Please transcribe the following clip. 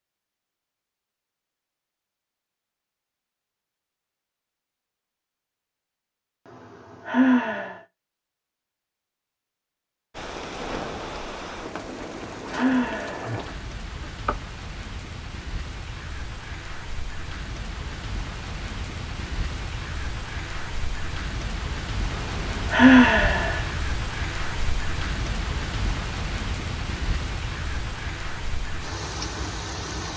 (no speech)